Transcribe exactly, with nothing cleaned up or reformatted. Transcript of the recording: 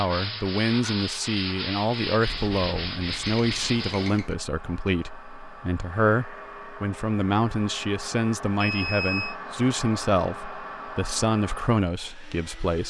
The winds and the sea and all the earth below and the snowy seat of Olympus are complete. And to her, when from the mountains she ascends the mighty heaven, Zeus himself, the son of Kronos, gives place.